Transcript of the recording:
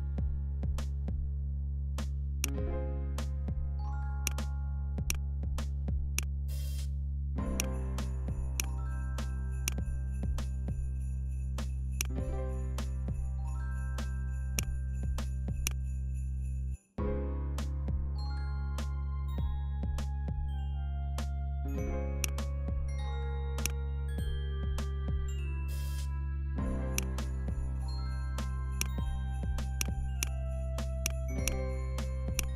(no speech)